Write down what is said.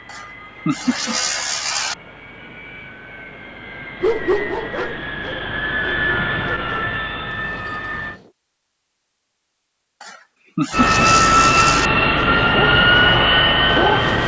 (no speech)